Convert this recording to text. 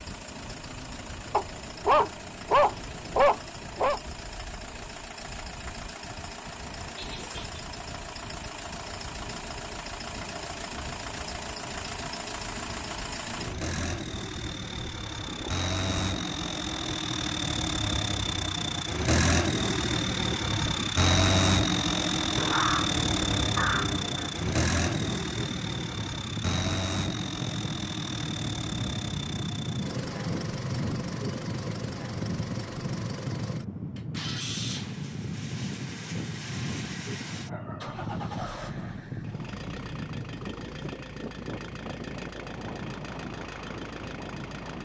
(no speech)